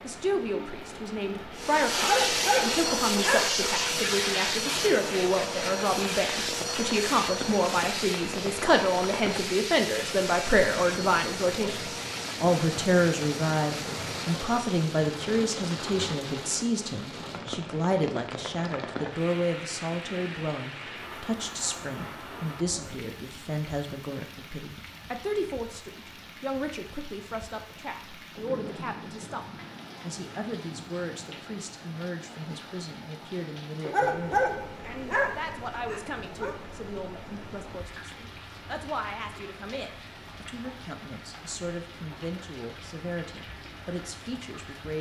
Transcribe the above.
this jovial priest was named Friar Tuck, and took upon himself the task of looking after the spiritual welfare of Robbie's band, which he accomplished more by a free use of his cudgel on the heads of the offenders than by prayer or divine exhortation. All her terrors revived, and profiting by the curious hesitation that had seized him, she glided like a shadow to the doorway of the solitary dwelling, touched a spring, and disappeared with phantasmagoric rapidity. At 34th Street, young Richard quickly thrust up the trap and ordered the cabman to stop. As he uttered these words, the priest emerged from his prison and appeared in the middle of the room. And that's what I was coming to, said the old man, less boisterously. That's why I asked you to come in. To her countenance, a sort of conventual severity, but its features were grave.